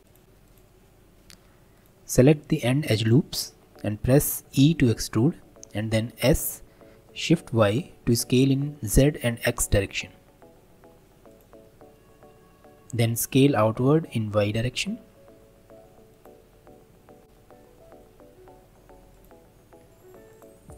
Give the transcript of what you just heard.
Select the end edge loops and press E to extrude, and then S, Shift Y to scale in Z and X direction. Then scale outward in Y direction.